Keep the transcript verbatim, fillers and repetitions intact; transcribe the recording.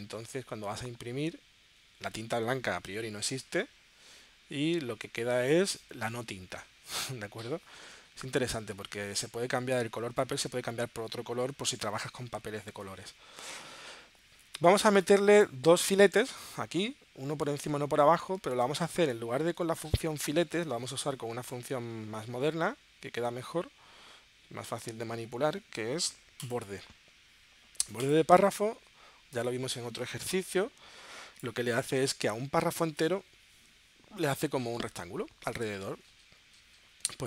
Entonces cuando vas a imprimir, la tinta blanca a priori no existe y lo que queda es la no tinta, ¿de acuerdo? Es interesante porque se puede cambiar el color papel, se puede cambiar por otro color por si trabajas con papeles de colores. Vamos a meterle dos filetes aquí, uno por encima y uno por abajo, pero lo vamos a hacer en lugar de con la función filetes, lo vamos a usar con una función más moderna, que queda mejor, más fácil de manipular, que es borde. Borde de párrafo, ya lo vimos en otro ejercicio, lo que le hace es que a un párrafo entero le hace como un rectángulo alrededor.